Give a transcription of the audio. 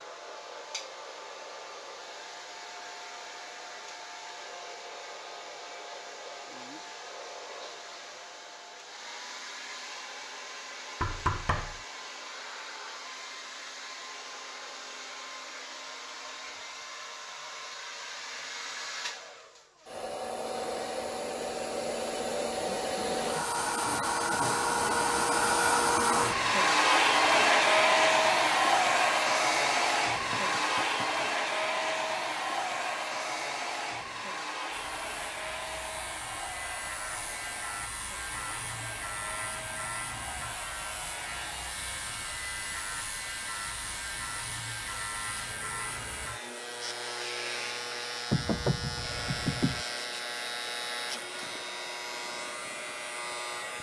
(no speech)